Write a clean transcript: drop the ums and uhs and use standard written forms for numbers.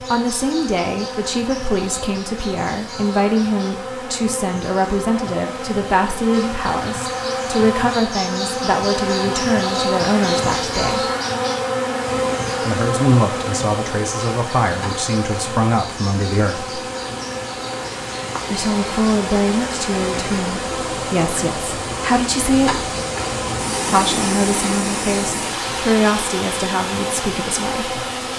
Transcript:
On the same day, the chief of police came to Pierre, inviting him to send a representative to the Bastide Palace to recover things that were to be returned to their owners that day. The herdsman looked and saw the traces of a fire which seemed to have sprung up from under the earth. We shall look forward very much to your return. Yes. How did you say it? Caution noticing on her face, curiosity as to how he would speak of his wife.